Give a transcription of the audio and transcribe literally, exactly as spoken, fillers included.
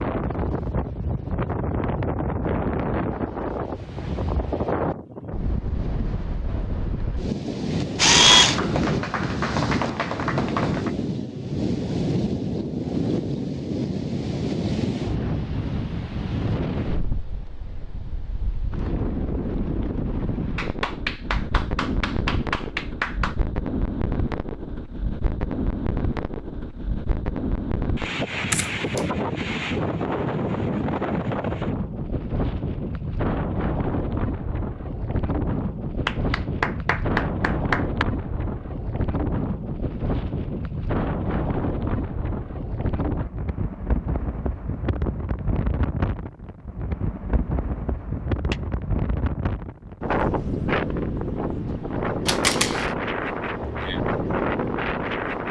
(no speech)